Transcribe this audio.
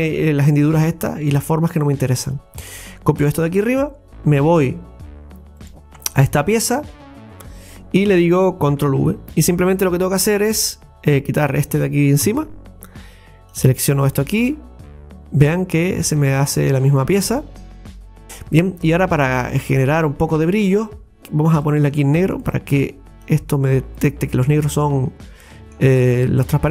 las hendiduras estas y las formas que no me interesan. Copio esto de aquí arriba, me voy a esta pieza y le digo Control V. Y simplemente lo que tengo que hacer es quitar este de aquí encima. Selecciono esto aquí. Vean que se me hace la misma pieza. Bien, y ahora para generar un poco de brillo, vamos a ponerle aquí en negro para que esto me detecte que los negros son los transparentes.